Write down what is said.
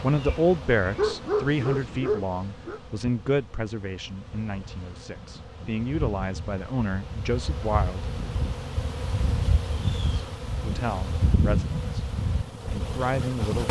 One of the old barracks, 300 feet long, was in good preservation in 1906, being utilized by the owner, Joseph Wilde, hotel residence, and thriving little